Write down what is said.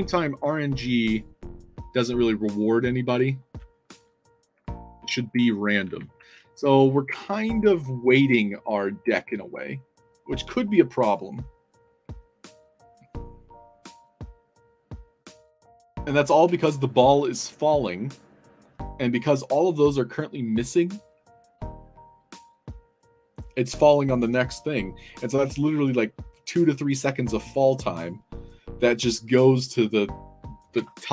time RNG doesn't really reward anybody. It should be random. So we're kind of weighting our deck in a way, which could be a problem. And that's all because the ball is falling. And because all of those are currently missing, it's falling on the next thing. And so that's literally like 2 to 3 seconds of fall time that just goes to the top.